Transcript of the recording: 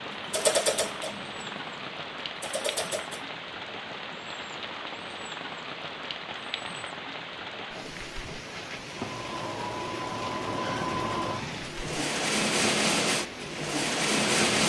(no speech)